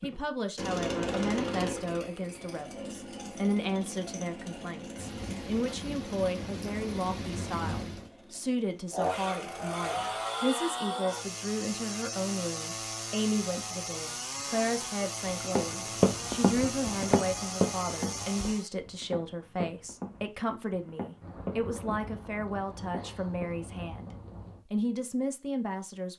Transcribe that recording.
He published, however, a manifesto against the rebels, and an answer to their complaints, in which he employed a very lofty style, suited to so hard a command. Mrs. Eagles withdrew into her own room. Amy went to the door. Clara's head sank lower. She drew her hand away from her father's and used it to shield her face. It comforted me. It was like a farewell touch from Mary's hand. And he dismissed the ambassadors